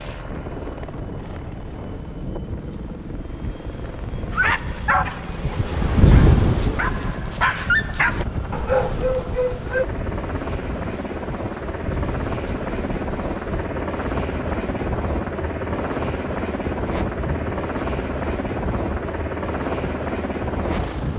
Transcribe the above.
(no speech)